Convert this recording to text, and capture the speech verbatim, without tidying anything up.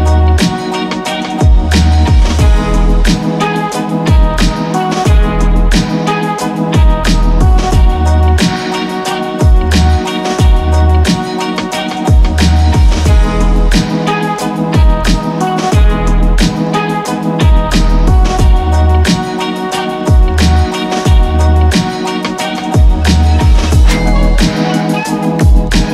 (no speech)